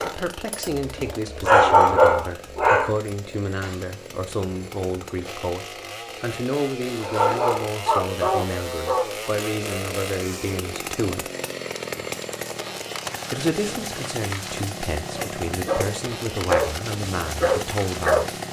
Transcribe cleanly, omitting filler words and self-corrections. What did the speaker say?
perplexing and take this possession of the daughter, according to Menander or some old Greek poet, and to nobody was there ever more so than in Elgrin, by reason of her very dearness to him. There was a difference concerning 2 pence between the persons with the wagon and the man with the toll bar.